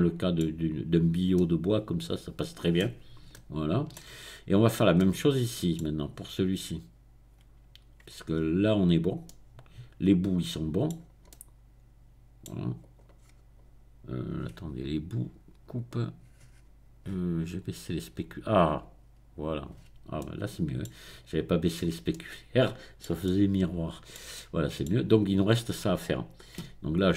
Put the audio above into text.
Le cas d'un billot de bois, comme ça passe très bien. Voilà. Et on va faire la même chose ici, maintenant, pour celui-ci. Parce que là, on est bon. Les bouts, ils sont bons. Voilà. Attendez, les bouts, coupe. J'ai baissé les spéculaires. Ah, voilà. Ah, là, c'est mieux. J'avais pas baissé les spéculaires. Ça faisait miroir. Voilà, c'est mieux. Donc, il nous reste ça à faire. Donc là,